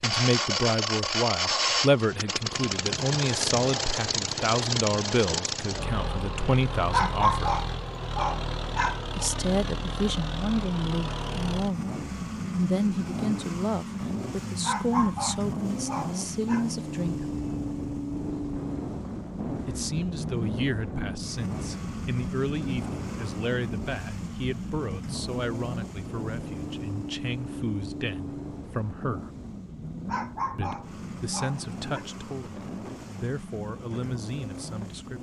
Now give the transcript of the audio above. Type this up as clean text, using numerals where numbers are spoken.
and to make the bribe worthwhile, Leverett had concluded that only a solid packet of $1,000 bills could account for the $20,000 offer. He stared at the vision wonderingly and long, and then he began to laugh with the scorn of soberness and the silliness of drink. It seemed as though a year had passed since, in the early evening, as Larry the Bat, he had burrowed so ironically for refuge in Chang Fu's den from her. The sense of touch told him, therefore, a limousine of some description.